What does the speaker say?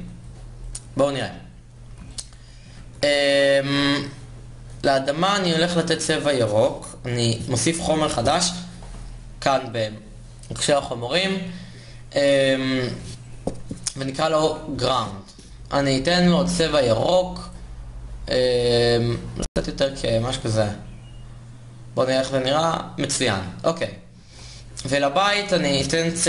בואו נראה. לאדמה אני הולך לתת צבע ירוק, אני מוסיף חומר חדש, כאן במקשר החומרים, ונקרא לו ground. אני אתן לו צבע ירוק, קצת יותר כמשהו כזה. בואו נראה איך זה נראה, מצוין, אוקיי. ולבית אני אתן